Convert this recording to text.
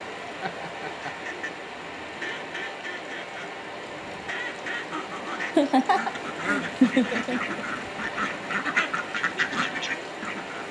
(no speech)